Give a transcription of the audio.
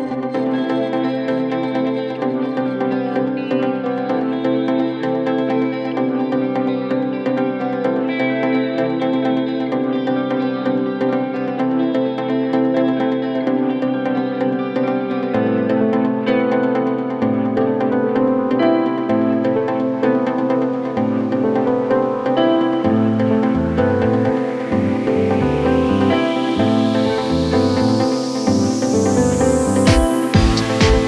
(no speech)